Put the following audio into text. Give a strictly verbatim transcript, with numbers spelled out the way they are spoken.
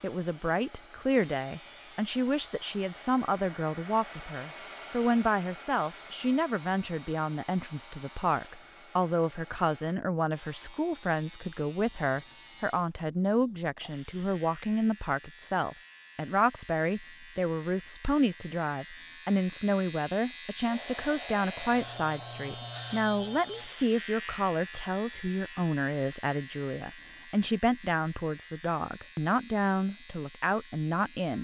It was a bright, clear day, and she wished that she had some other girl to walk with her, for when by herself she never ventured beyond the entrance to the park, although if her cousin or one of her school friends could go with her, her aunt had no objection to her walking in the park itself. At Roxbury there were Ruth's ponies to drive, and in snowy weather a chance to coast down a quiet side street. "Now let me see if your collar tells who your owner is," added Julia, and she bent down towards the dog. "Not down, to look out and not in.